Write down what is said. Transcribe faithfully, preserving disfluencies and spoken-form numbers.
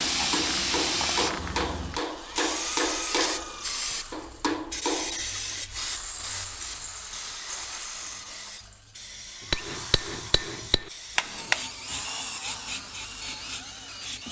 (no speech)